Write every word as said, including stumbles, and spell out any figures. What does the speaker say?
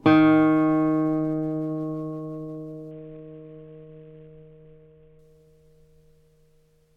(no speech)